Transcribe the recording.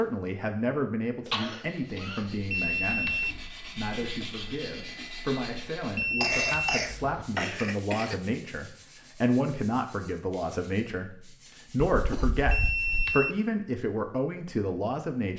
certainly have never been able to do anything from being magnanimous, neither to forgive, for my assailant would perhaps have slapped me from the laws of nature, and one cannot forgive the laws of nature, nor to forget, for even if it were owing to the laws of nature,